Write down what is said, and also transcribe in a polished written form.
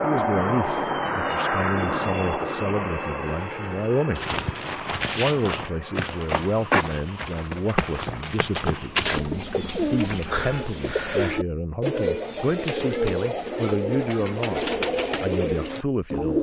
Here's going east, after spending the summer at the celebrated ranch in Wyoming. One of those places where wealthy men from worthless and dissipated sons get a season of temperament, fresh air and hunting. Going to see Paley, whether you do or not, and you'll be a fool if you don't.